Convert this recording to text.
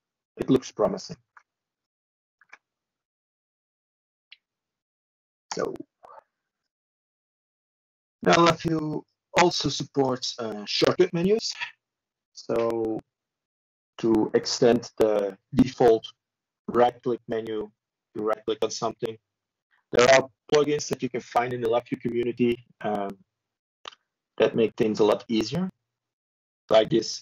it looks promising. So now LabVIEW also supports shortcut menus. So to extend the default right-click menu, you right-click on something. There are plugins that you can find in the LabVIEW community that make things a lot easier, like this